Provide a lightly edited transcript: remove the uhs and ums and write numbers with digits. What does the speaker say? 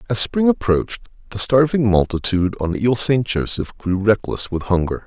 As spring approached, the starving multitude on Ile Saint Joseph grew reckless with hunger.